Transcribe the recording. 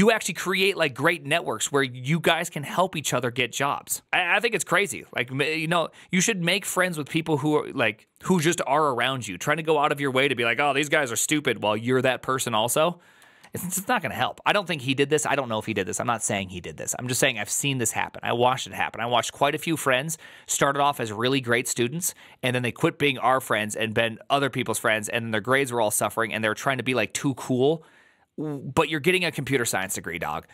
you actually create like great networks where you guys can help each other get jobs. I think it's crazy. Like, you know, you should make friends with people who are like, who just are around you, trying to go out of your way to be like, oh, these guys are stupid while you're that person also. It's not going to help. I don't think he did this. I don't know if he did this. I'm not saying he did this. I'm just saying I've seen this happen. I watched it happen. I watched quite a few friends started off as really great students, and then they quit being our friends and been other people's friends, and then their grades were all suffering, and they were trying to be like too cool. But you're getting a computer science degree, dog.